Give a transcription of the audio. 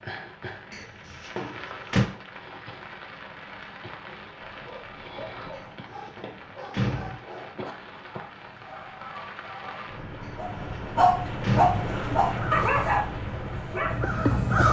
(no speech)